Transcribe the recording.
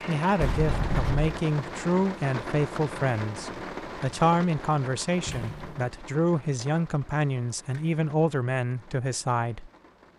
He had a gift of making true and faithful friends, a charm in conversation that drew his young companions and even older men to his side.